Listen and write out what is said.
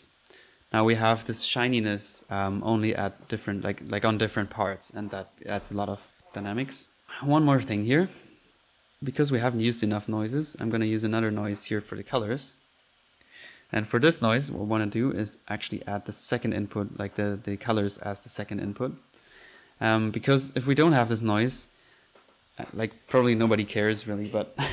Now we have this shininess only at different, like on different parts, and that adds a lot of dynamics. One more thing here, because we haven't used enough noises, I'm going to use another noise here for the colors. And for this noise, what we want to do is actually add the second input, like the colors as the second input. Because if we don't have this noise, like probably nobody cares really, but